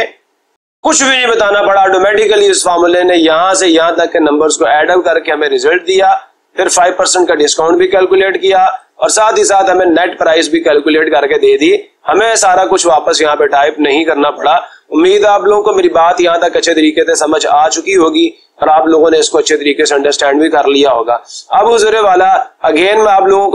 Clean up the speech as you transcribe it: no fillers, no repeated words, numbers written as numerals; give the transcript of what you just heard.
कुछ भी नहीं बताना पड़ा, ऑटोमेटिकली इस फार्मूले ने यहां से यहां तक के नंबर्स को एड अप करके हमें रिजल्ट दिया, फिर 5% का डिस्काउंट भी कैलकुलेट किया और साथ ही साथ हमें नेट प्राइस भी कैलकुलेट करके दे दी। हमें सारा कुछ वापस यहाँ पे टाइप नहीं करना पड़ा। उम्मीद है आप लोगों को मेरी बात यहाँ तक अच्छे तरीके से समझ आ चुकी होगी और आप लोगों ने इसको अच्छे तरीके से अंडरस्टैंड भी कर लिया होगा। अब हुज़ूर वाला अगेन मैं आप लोगों को